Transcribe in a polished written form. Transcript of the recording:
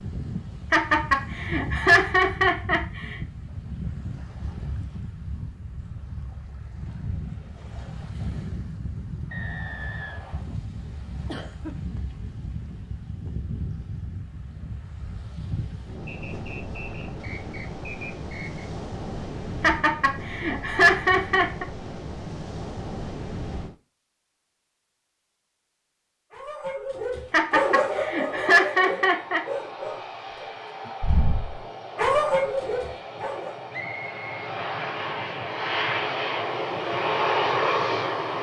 (no speech)